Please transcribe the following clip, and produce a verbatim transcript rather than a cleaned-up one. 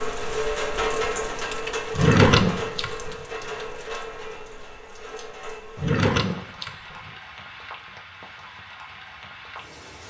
(no speech)